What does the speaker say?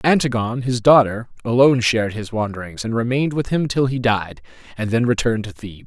Antigone, his daughter, alone shared his wanderings and remained with him till he died, and then returned to Thebes.